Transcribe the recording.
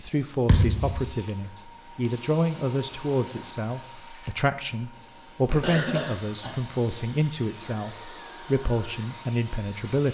through forces operative in it, either drawing others towards itself, attraction, or preventing others from forcing into itself, repulsion and impenetrability.